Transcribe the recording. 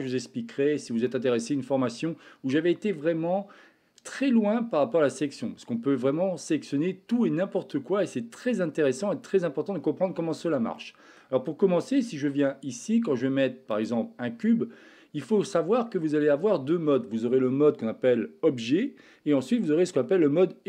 je vous expliquerai, si vous êtes intéressé, une formation où j'avais été vraiment très loin par rapport à la sélection. Parce qu'on peut vraiment sélectionner tout et n'importe quoi et c'est très intéressant et très important de comprendre comment cela marche. Alors pour commencer, si je viens ici, quand je vais mettre par exemple un cube, il faut savoir que vous allez avoir deux modes. Vous aurez le mode qu'on appelle objet et ensuite vous aurez ce qu'on appelle le mode